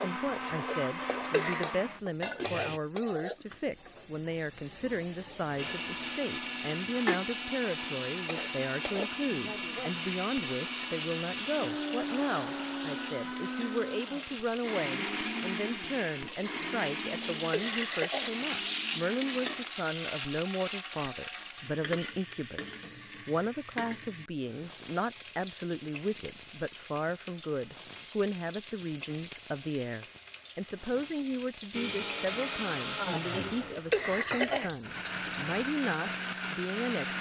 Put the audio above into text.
And what, I said, would be the best limit for our rulers to fix when they are considering the size of the state and the amount of territory which they are to include, and beyond which they will not go? What now, I said, if you were able to run away and then turn and strike at the one who first came up? Merlin was the son of no mortal father, but of an incubus, one of a class of beings not absolutely wicked, but far from good, who inhabit the regions of the air. And supposing he were to do this several times under the heat of a scorching sun, might he not, being an